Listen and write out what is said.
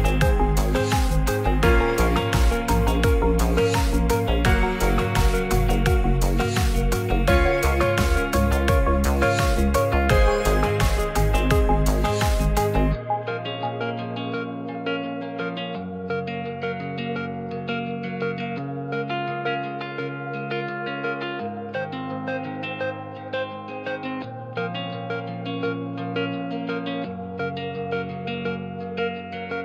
(no speech)